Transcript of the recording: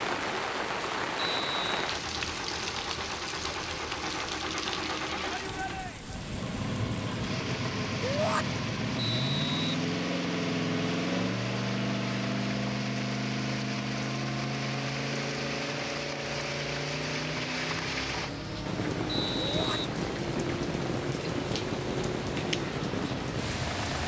(no speech)